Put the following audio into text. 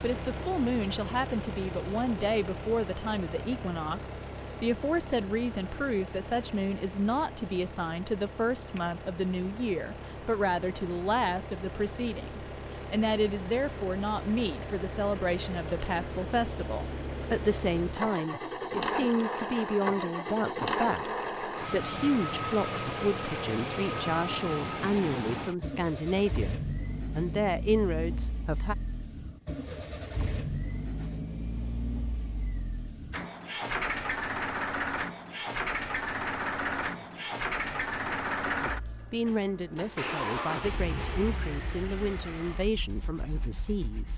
But if the full moon shall happen to be but one day before the time of the equinox, the aforesaid reason proves that such moon is not to be assigned to the first month of the new year, but rather to the last of the preceding, and that it is therefore not meet for the celebration of the Paschal festival. At the same time, it seems to be beyond all doubt the fact that huge flocks of wood pigeons reach our shores annually from Scandinavia, and their inroads have had been rendered necessary by the great increase in the winter invasion from overseas.